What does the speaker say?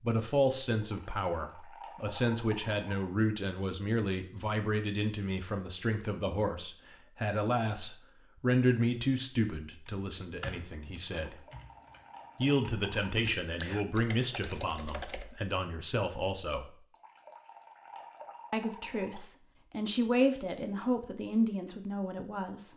but a false sense of power, a sense which had no root and was merely vibrated into me from the strength of the horse, had, alas, rendered me too stupid to listen to anything he said. Yield to the temptation, and you will bring mischief upon them, and on yourself also. Flag of truce, and she waved it in the hope that the Indians would know what it was.